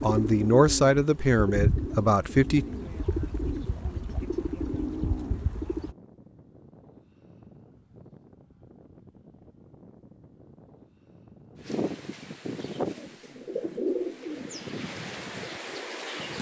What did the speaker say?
on the north side of the pyramid, about 50.